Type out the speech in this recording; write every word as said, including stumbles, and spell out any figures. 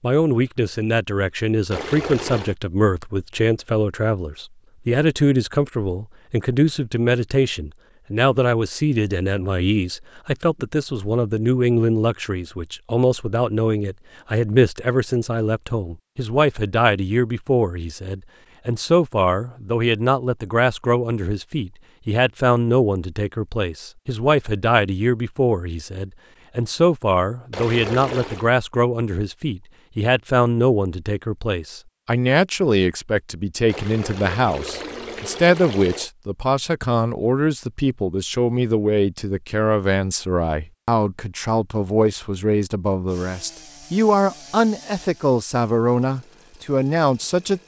My own weakness in that direction is a frequent subject of mirth with chance fellow travelers. The attitude is comfortable and conducive to meditation, and now that I was seated and at my ease, I felt that this was one of the New England luxuries which, almost without knowing it, I had missed ever since I left home. His wife had died a year before, he said, and so far, though he had not let the grass grow under his feet, he had found no one to take her place. His wife had died a year before, he said, and so far, though he had not let the grass grow under his feet, he had found no one to take her place. I naturally expect to be taken into the house, instead of which the Pasha Khan orders the people to show me the way to the caravanserai. A loud contralto voice was raised above the rest. You are unethical, Savarona, to announce such a